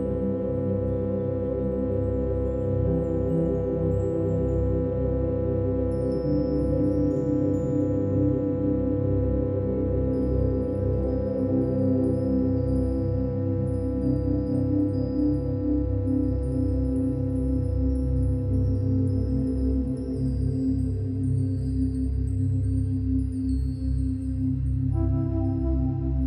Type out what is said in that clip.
(no speech)